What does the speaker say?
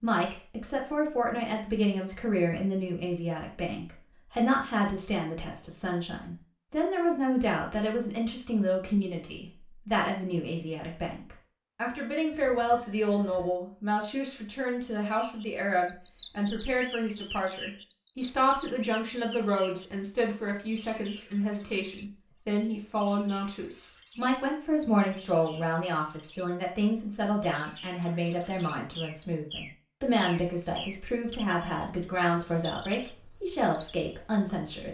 Mike, except for a fortnight at the beginning of his career in the New Asiatic Bank, had not had to stand the test of sunshine. Then there was no doubt that it was an interesting little community, that of the New Asiatic Bank. After bidding farewell to the old noble, Malchus returned to the house of the Arab and prepared for his departure. He stopped at the junction of the roads and stood for a few seconds in hesitation. Then he followed Malchus. Mike went for his morning stroll round the office, feeling that things had settled down and had made up their mind to run smoothly. The man Bickersdyke has proved to have had good grounds for his outbreak. He shall escape uncensured.